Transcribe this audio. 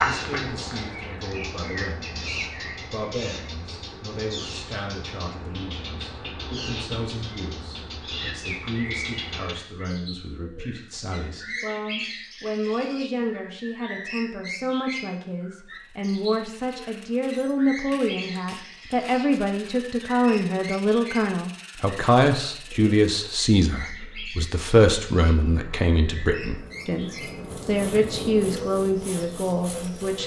history received involved by the Romans, barbarians, not able to stand the charge of the legions, put themselves in woods, as they grievously harassed the Romans with repeated sallies. Well, when Lloyd was younger, she had a temper so much like his, and wore such a dear little Napoleon hat, that everybody took to calling her the Little Colonel. How Caius Julius Caesar was the first Roman that came into Britain. Their rich hues glowing through the gold with which